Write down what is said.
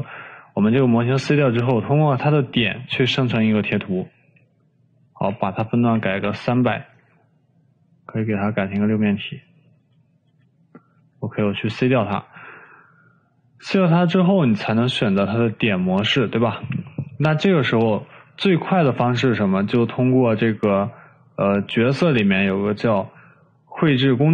我们这个模型撕掉之后，通过它的点去生成一个贴图。好，把它分段改个300，可以给它改成一个6面体。OK， 我去撕掉它。撕掉它之后，你才能选择它的点模式，对吧？那这个时候最快的方式是什么？就通过这个角色里面有个叫绘制工